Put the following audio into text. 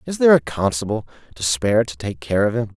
Is there a constable to spare to take care of him?